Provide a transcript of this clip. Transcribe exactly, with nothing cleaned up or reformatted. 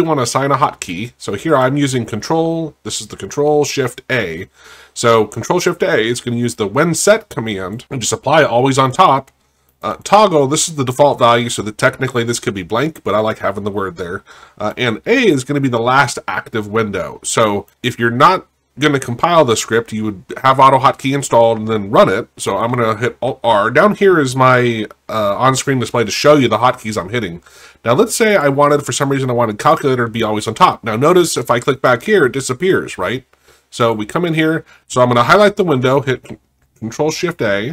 want to assign a hotkey. So here I'm using control, this is the control shift A. So control shift A is going to use the when set command and just apply always on top. Uh, toggle, this is the default value, so that technically this could be blank, but I like having the word there. Uh, and A is going to be the last active window. So if you're not going to compile the script, you would have AutoHotkey installed and then run it. So I'm going to hit Alt R. Down here is my uh, on-screen display to show you the hotkeys I'm hitting. Now let's say I wanted, for some reason, I wanted calculator to be always on top. Now notice if I click back here, it disappears, right? So we come in here. So I'm going to highlight the window, hit Control Shift A.